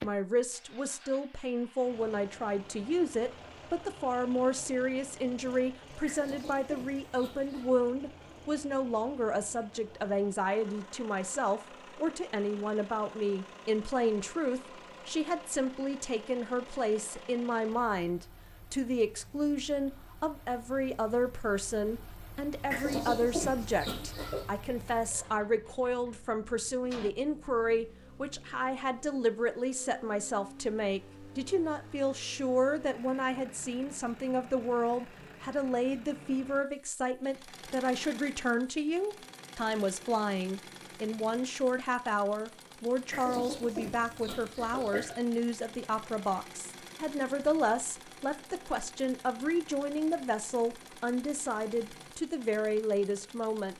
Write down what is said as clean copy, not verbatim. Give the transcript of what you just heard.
My wrist was still painful when I tried to use it, but the far more serious injury presented by the reopened wound was no longer a subject of anxiety to myself or to anyone about me. In plain truth, she had simply taken her place in my mind to the exclusion of every other person and every other subject. I confess I recoiled from pursuing the inquiry which I had deliberately set myself to make. Did you not feel sure that when I had seen something of the world, had allayed the fever of excitement, that I should return to you? Time was flying. In one short half hour, Lord Charles would be back with her flowers and news of the opera box. I had nevertheless left the question of rejoining the vessel undecided to the very latest moment.